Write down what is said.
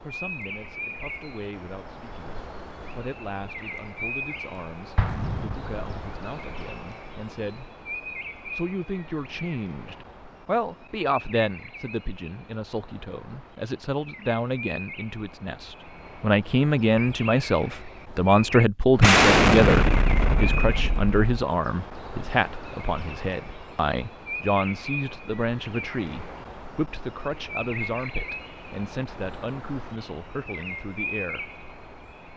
For some minutes it puffed away without speaking, but at last it unfolded its arms, the hookah out of its mouth again, and said, "So you think you're changed?" "Well, be off then," said the pigeon in a sulky tone, as it settled down again into its nest. When I came again to myself, the monster had pulled himself together, his crutch under his arm, his hat upon his head. John seized the branch of a tree, whipped the crutch out of his armpit, and sent that uncouth missile hurtling through the air.